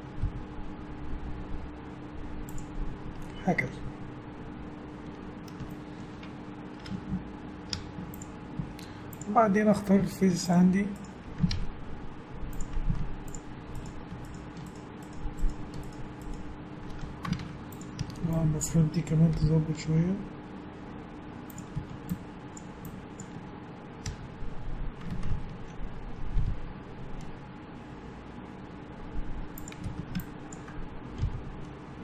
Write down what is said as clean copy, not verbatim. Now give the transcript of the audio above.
هكذا. بعدين اختار الفيزز عندي، المفروض دي كمان تظبط شوية.